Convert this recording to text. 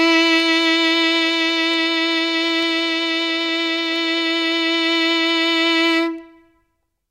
(no speech)